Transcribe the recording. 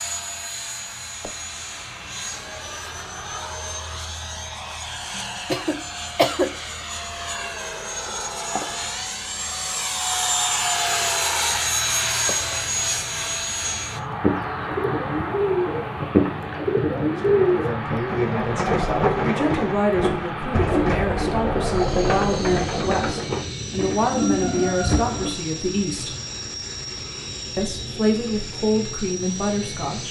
Gentle riders were recruited from the aristocracy of the wild men of the west, and the wild men of the aristocracy of the east. Flavored with cold cream and butterscotch,